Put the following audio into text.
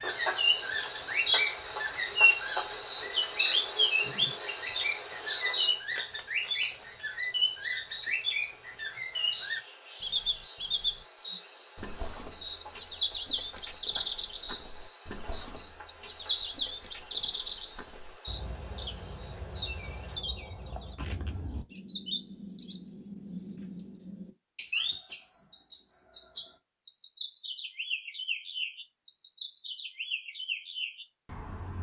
(no speech)